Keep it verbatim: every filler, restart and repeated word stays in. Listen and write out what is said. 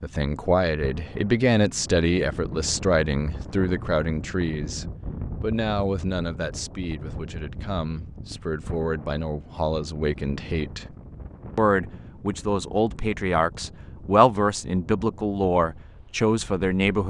The thing quieted. It began its steady, effortless striding through the crowding trees, but now with none of that speed with which it had come, spurred forward by Norhala's awakened hate. Word which those old patriarchs, well versed in biblical lore, chose for their neighborhood